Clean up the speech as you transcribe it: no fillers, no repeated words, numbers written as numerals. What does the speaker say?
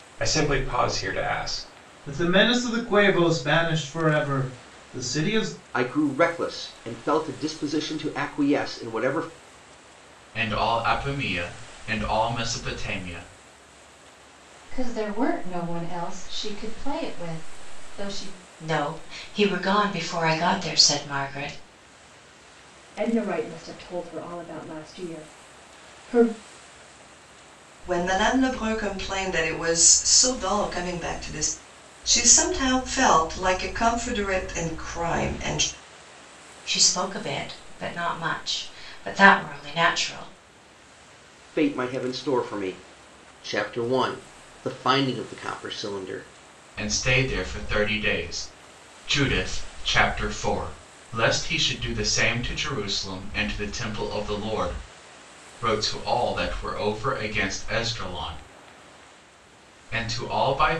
I simply pause here to ask. With the menace of the Quabos banished forever, the city is... I grew reckless and felt a disposition to acquiesce in whatever... And all Apamea and all Mesopotamia. 'Cause there weren't no one else she could play it with, though she... No, he were gone before I got there, said Margaret. Edna Wright must have told her all about last year. When Madame Lebrun complained that it was so dull coming back to this, she somehow felt like a confederate in crime, and... She spoke a bit, but not much. But that were only natural. Fate might have in store for me. Chapter 1. The Finding of the Copper Cylinder. And stayed there for 30 days. Judith, Chapter 4. Lest he should do the same to Jerusalem and to the temple of the Lord, wrote to all that were over against Esdraelon, and to all by